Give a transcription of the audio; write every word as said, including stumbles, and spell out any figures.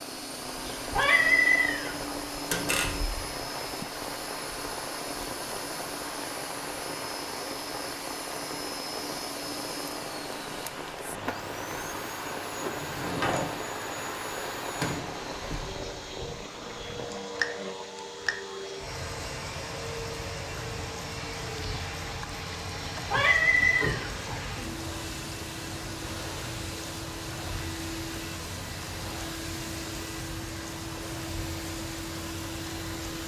(no speech)